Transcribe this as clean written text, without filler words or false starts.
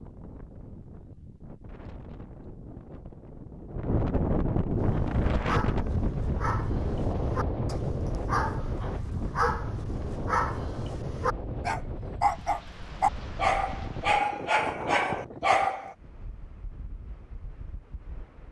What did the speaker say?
(no speech)